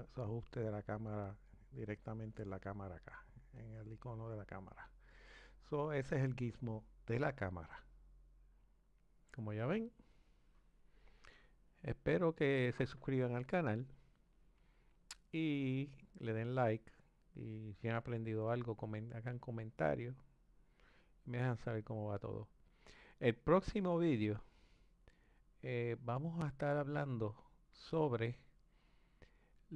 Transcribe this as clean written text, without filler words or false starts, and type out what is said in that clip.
Su ajuste de la cámara directamente en la cámara acá, en el icono de la cámara. Ese es el gizmo de la cámara. Como ya ven, espero que se suscriban al canal y le den like, y si han aprendido algo hagan comentarios y me dejan saber cómo va todo. El próximo vídeo vamos a estar hablando sobre